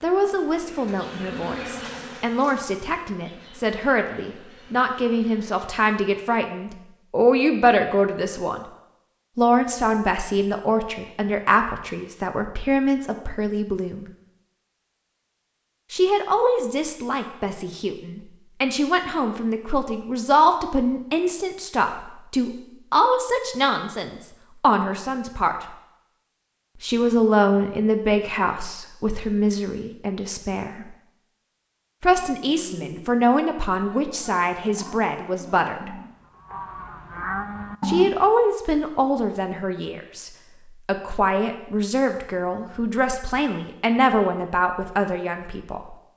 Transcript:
There was a wistful note in her voice, and Lawrence, detecting it, said hurriedly, not giving himself time to get frightened, "Oh, you'd better go to this one." Lawrence found Bessy in the orchard under apple trees that were pyramids of pearly bloom. She had always disliked Bessy Houghton, and she went home from the quilting resolved to put an instant stop to all such nonsense on her son's part. She was alone in the big house with her misery and despair. Trust an Eastman for knowing upon which side his bread was buttered. She had always been older than her years, a quiet, reserved girl who dressed plainly and never went about with other young people.